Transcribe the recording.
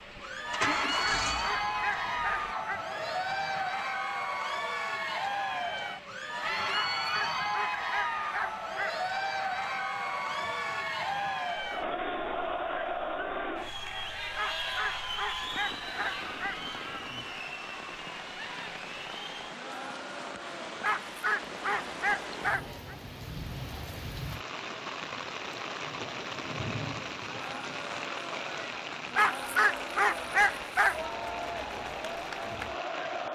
(no speech)